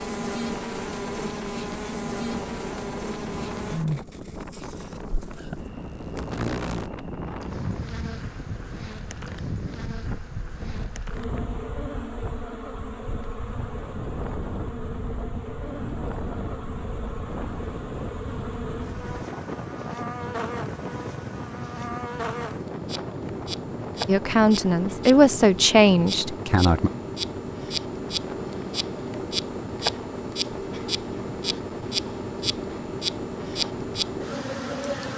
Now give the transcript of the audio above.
Your countenance, it was so changed. Cannot.